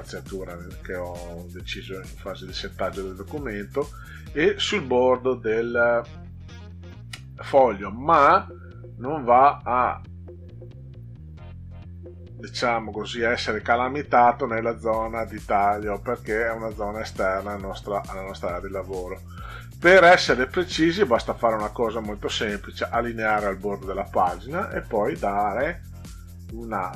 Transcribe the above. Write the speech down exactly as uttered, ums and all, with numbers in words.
spaziatura che ho deciso in fase di settaggio del documento, e sul bordo del foglio, ma non va a, diciamo così, essere calamitato nella zona di taglio, perché è una zona esterna alla nostra, alla nostra area di lavoro. Per essere precisi basta fare una cosa molto semplice: allineare al bordo della pagina e poi dare una